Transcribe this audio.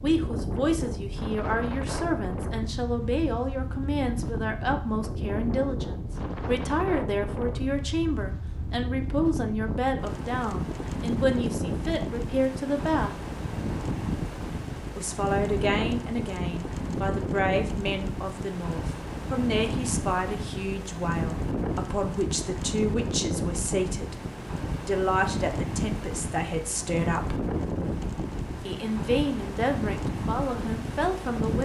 We whose voices you hear are your servants, and shall obey all your commands with our utmost care and diligence. Retire therefore to your chamber, and repose on your bed of down, and when you see fit, repair to the bath. Was followed again and again by the brave men of the north. From there he spied a huge whale, upon which the two witches were seated, delighted at the tempest they had stirred up. He, in vain endeavouring to follow him, fell from the